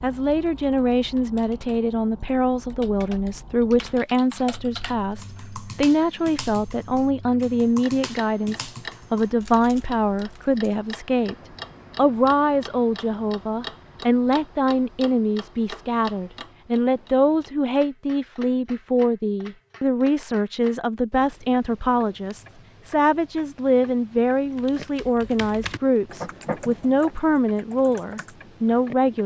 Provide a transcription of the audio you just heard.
As later generations meditated on the perils of the wilderness through which their ancestors passed, they naturally felt that only under the immediate guidance of a divine power could they have escaped. Arise, O Jehovah, and let thine enemies be scattered, and let those who hate thee flee before thee. The researches of the best anthropologists, savages live in very loosely organized groups, with no permanent ruler, no regular